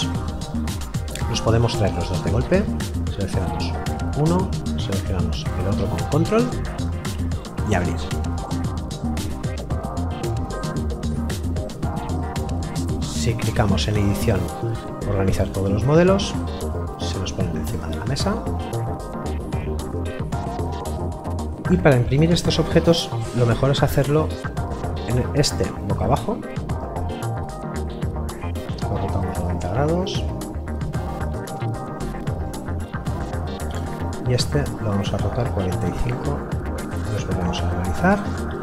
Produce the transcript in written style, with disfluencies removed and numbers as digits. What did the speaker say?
Nos podemos traer los dos de golpe. Seleccionamos uno, seleccionamos el otro con control y abrir. Si clicamos en edición, organizar todos los modelos, se nos ponen encima de la mesa. Y para imprimir estos objetos, lo mejor es hacerlo en este boca abajo. Lo rotamos 90 grados. Y este lo vamos a rotar 45. Los volvemos a realizar.